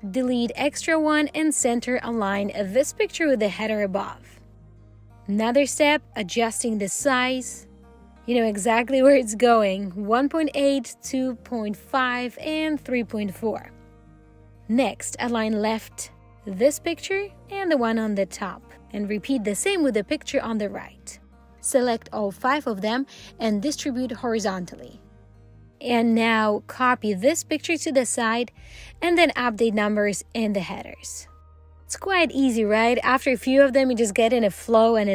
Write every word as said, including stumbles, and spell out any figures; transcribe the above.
Delete extra one and center align this picture with the header above. Another step, adjusting the size. You know exactly where it's going, one point eight, two point five, and three point four. Next, align left this picture and the one on the top, and repeat the same with the picture on the right. Select all five of them and distribute horizontally. And now copy this picture to the side and then update numbers in the headers. It's quite easy, right? After a few of them, you just get in a flow and